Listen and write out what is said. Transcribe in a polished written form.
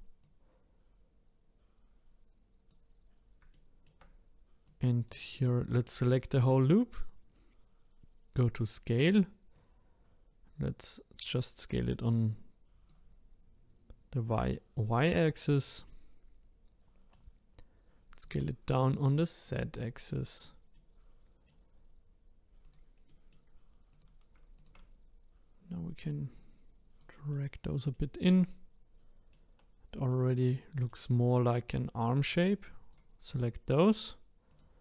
And here, let's select the whole loop. Go to scale. Let's just scale it on the y-axis. Scale it down on the z-axis. Now we can drag those a bit in. It already looks more like an arm shape. Select those.